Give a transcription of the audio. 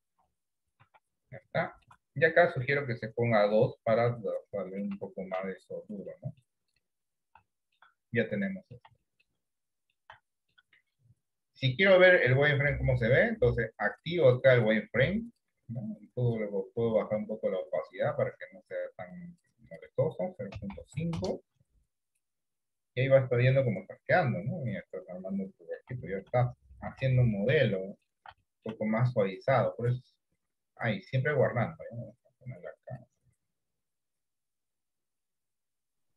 Ya está. Y acá sugiero que se ponga 2 para darle un poco más de eso duro, ¿no? Ya tenemos esto. Si quiero ver el wireframe cómo se ve, entonces activo acá el wireframe, ¿no? Puedo bajar un poco la opacidad para que no sea tan molestoso, 0.5. Y ahí va a estar viendo como casqueando, ¿no? Y estás armando tu arquito, ya está haciendo un modelo un poco más suavizado. Por eso, ahí, siempre guardando, ¿no? Vamos a ponerla acá.